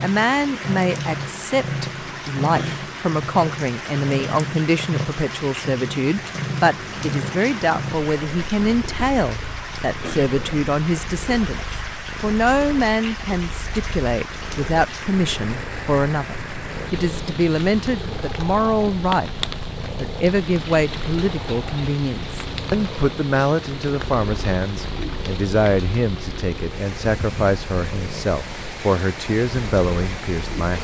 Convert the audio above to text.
A man may accept life from a conquering enemy on condition of perpetual servitude, but it is very doubtful whether he can entail that servitude on his descendants, for no man can stipulate without permission for another. It is to be lamented that moral right should ever give way to political convenience. Then put the mallet into the farmer's hands, and desired him to take it and sacrifice her himself, for her tears and bellowing pierced my heart.